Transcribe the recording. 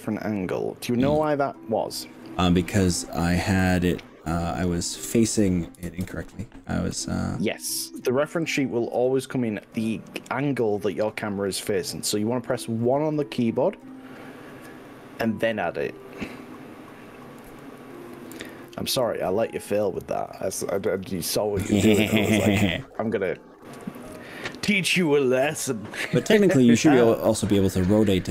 different angle. Do you know why that was? Because I had it, I was facing it incorrectly. I was... Yes, the reference sheet will always come in the angle that your camera is facing. So you want to press 1 on the keyboard and then add it. I'm sorry, I let you fail with that. You saw what you were doing. I was like, I'm going to teach you a lesson. But technically, you should also be able to rotate